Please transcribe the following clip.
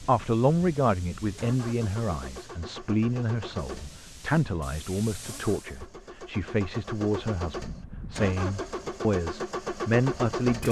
After long regarding it with envy in her eyes and spleen in her soul, tantalized almost to torture, she faces towards her husband, saying, "Boys, men utterly